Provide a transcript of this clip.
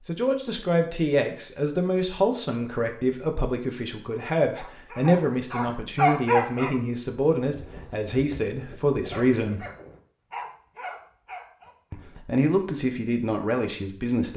So George described TX as the most wholesome corrective a public official could have, and never missed an opportunity of meeting his subordinate, as he said, for this reason. And he looked as if he did not relish his business